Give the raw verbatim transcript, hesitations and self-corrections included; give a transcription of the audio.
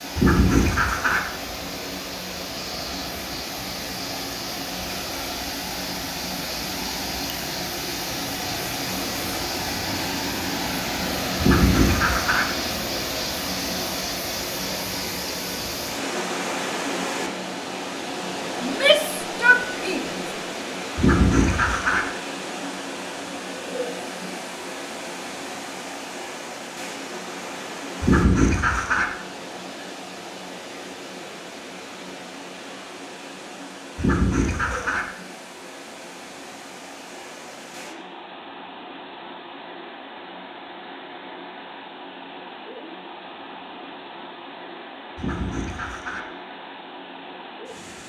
(no speech)